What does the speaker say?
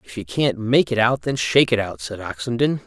"If you can't make it out, then shake it out," said Oxenden.